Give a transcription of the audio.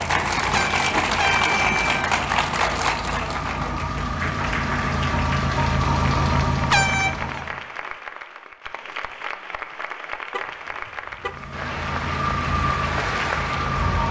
(no speech)